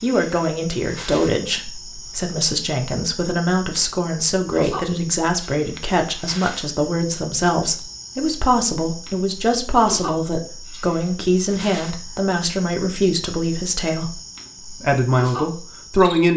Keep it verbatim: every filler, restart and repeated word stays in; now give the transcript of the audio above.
"You are going into your dotage," said Missus Jenkins, with an amount of scorn so great that it exasperated Ketch as much as the words themselves. It was possible, it was just possible, that, going keys in hand, the master might refuse to believe his tale. Added my uncle, throwing in